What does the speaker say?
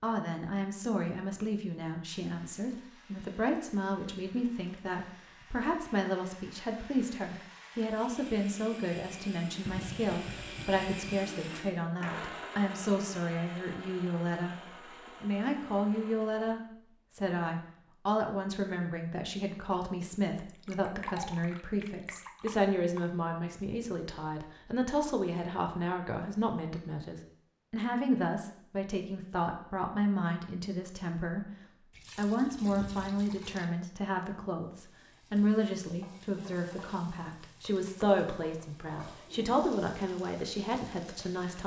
"Ah, then, I am sorry, I must leave you now," she answered, with a bright smile which made me think that perhaps my little speech had pleased her. He had also been so good as to mention my skill, but I could scarcely trade on that. "I am so sorry I hurt you, Yoletta." "May I call you Yoletta?" said I, all at once remembering that she had called me Smith without the customary prefix. "This aneurysm of mine makes me easily tired, and the tussle we had half an hour ago has not mended matters." And having thus, by taking thought, brought my mind into this temper, I once more finally determined to have the clothes, and religiously to observe the compact. She was so pleased and proud. She told me when I came away that she hadn't had such a nice time